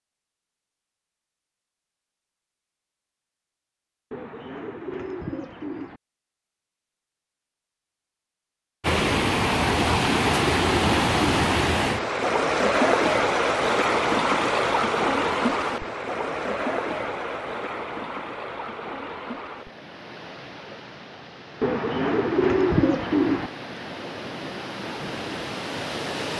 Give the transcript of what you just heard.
(no speech)